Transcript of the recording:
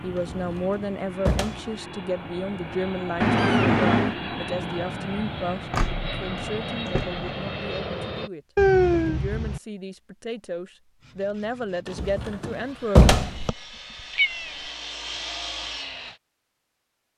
He was now more than ever anxious to get beyond the German lines before dawn, but as the afternoon passed, he became certain that they would not be able to do it. If the Germans see these potatoes, they'll never let us get them to Antwerp.